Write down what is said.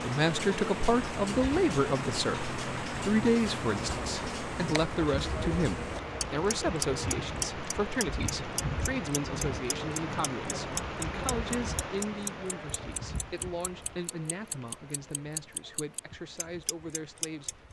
The master took a part of the labor of the serf, 3 days for instance, and left the rest to him. There were sub-associations, fraternities, tradesmen's associations in the communes, and colleges in the universities. It launched an anathema against the masters who had exercised over their slaves